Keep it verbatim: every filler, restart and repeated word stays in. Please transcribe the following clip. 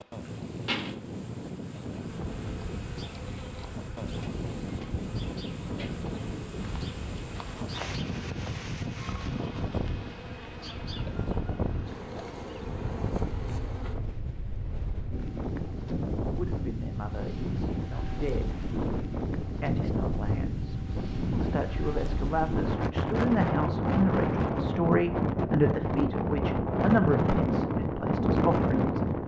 It would have been their mother is not dead, and is not Lan's. A statue of Escalapius, which stood in the house in the rectory story, and at the feet of which a number of pence had been placed as offerings,